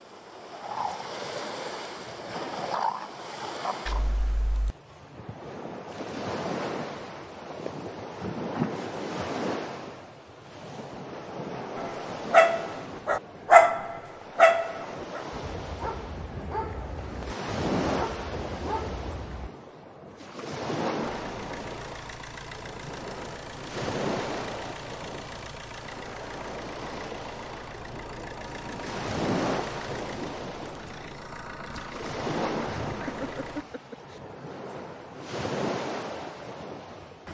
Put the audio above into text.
(no speech)